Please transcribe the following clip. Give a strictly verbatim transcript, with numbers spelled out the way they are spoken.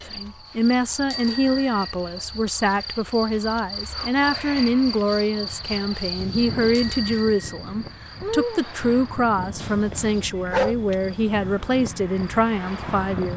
Emesa and Heliopolis were sacked before his eyes, and after an inglorious campaign he hurried to Jerusalem, took the true cross from its sanctuary, where he had replaced it in triumph five years before.